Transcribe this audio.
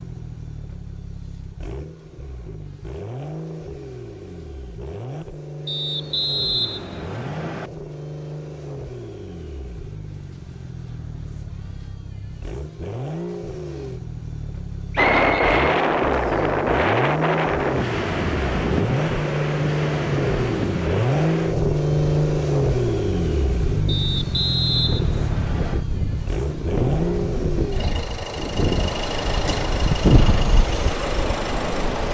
(no speech)